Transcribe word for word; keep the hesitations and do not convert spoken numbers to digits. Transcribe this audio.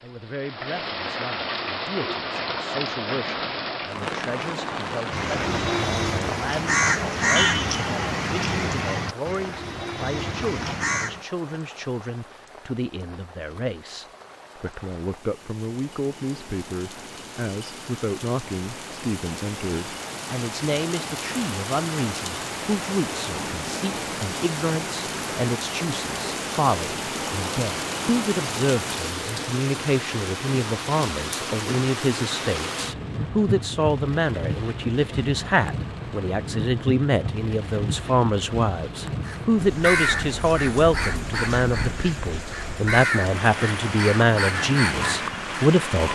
and with a very breath of his life, the deities of social worship, and the treasures he held treasures on the land, wealth, riches, and glories by his children, and his children's children, to the end of their race. The clown looked up from a week-old newspaper as, without knocking, Stevens entered. And its name is the Tree of Unreason, whose roots are conceit and ignorance, and its juices folly and death. Who that observed him in communication with any of the farmers of any of his estates? Who that saw the manner in which he lifted his hat when he accidentally met any of those farmers' wives? Who that noticed his hearty welcome to the man of the people, when that man happened to be a man of genius, would have thought